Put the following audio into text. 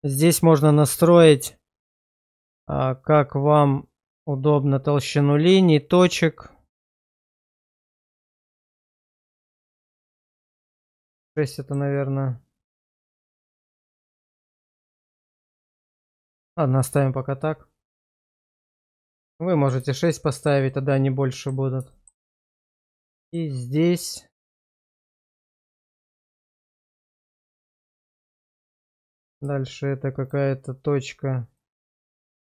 Здесь можно настроить, как вам удобно, толщину линий, точек. 6 это, наверное. Ладно, оставим пока так. Вы можете 6 поставить, тогда они больше будут. И здесь дальше это какая-то точка